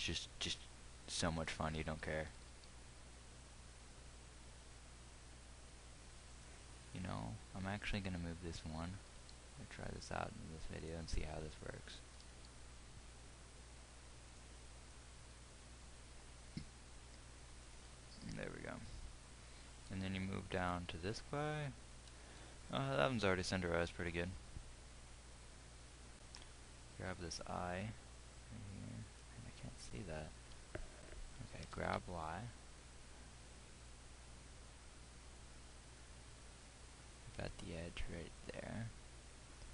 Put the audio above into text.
just so much fun, you don't care. You know, I'm actually gonna move this one. I'm gonna try this out in this video and see how this works. There we go. And then you move down to this guy. That one's already centerized pretty good. Grab this eye right here. And I can't see that. Okay, grab Y. Got the edge right there.